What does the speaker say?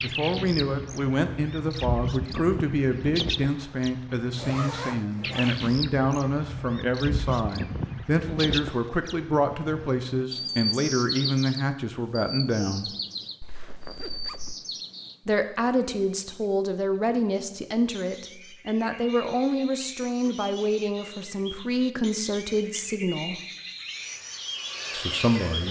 Before we knew it, we went into the fog, which proved to be a big, dense bank of the same sand, and it rained down on us from every side. Ventilators were quickly brought to their places, and later even the hatches were battened down. Their attitudes told of their readiness to enter it, and that they were only restrained by waiting for some pre-concerted signal. So somebody